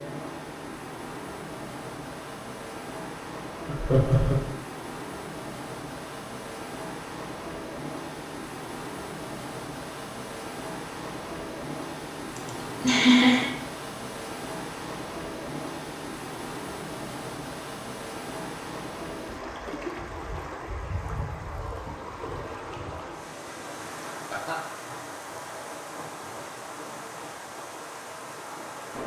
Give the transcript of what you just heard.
(no speech)